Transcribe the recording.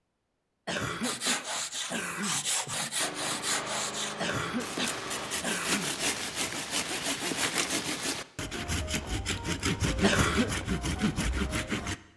(no speech)